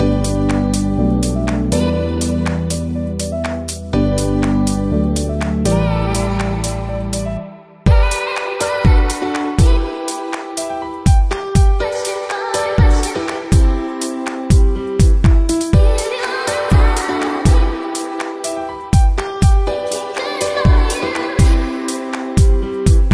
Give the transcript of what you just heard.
(no speech)